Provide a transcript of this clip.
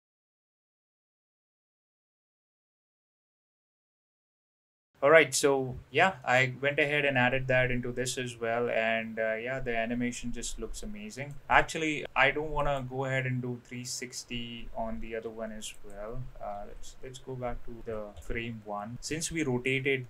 All right, so yeah, I went ahead and added that into this as well, and yeah, the animation just looks amazing. Actually, I don't want to go ahead and do 360 on the other one as well. Let's go back to the frame one. Since we rotated